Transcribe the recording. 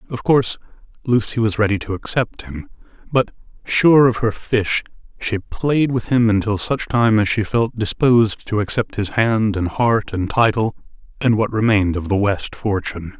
Of course, Lucy was ready to accept him, but, sure of her fish, she played with him until such time as she felt disposed to accept his hand and heart and title, and what remained of the West fortune.